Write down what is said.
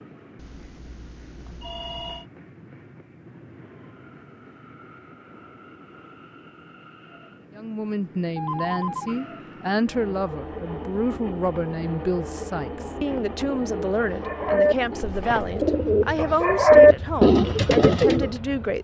A young woman named Nancy and her lover, a brutal robber named Bill Sikes. Seeing the tombs of the learned and the camps of the valiant, I have only stayed at home and intended to do great